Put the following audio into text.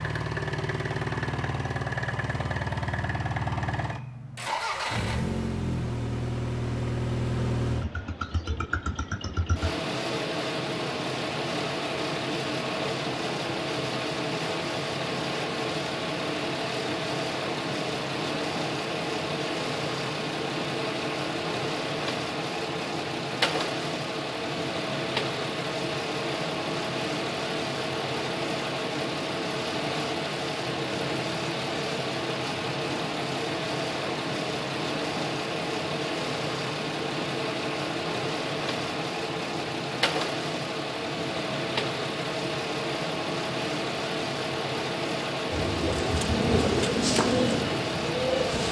(no speech)